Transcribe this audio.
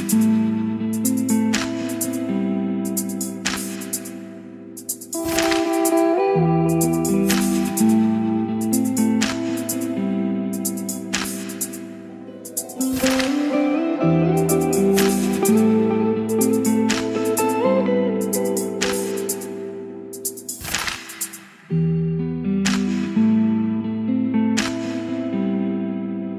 (no speech)